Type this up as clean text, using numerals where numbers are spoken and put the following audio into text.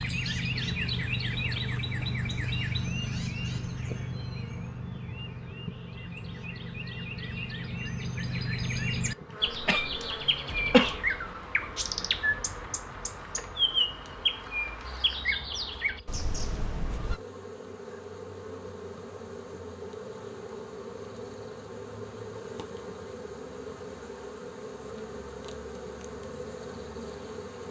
(no speech)